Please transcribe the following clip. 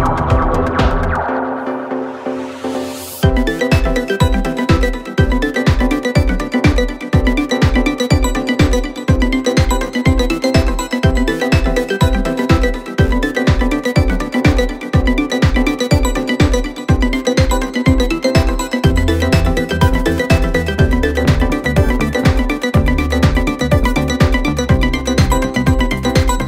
(no speech)